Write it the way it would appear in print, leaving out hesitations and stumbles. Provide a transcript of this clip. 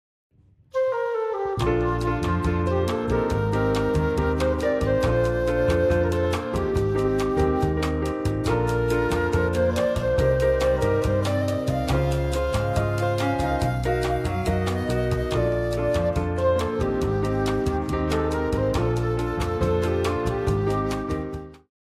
(no speech)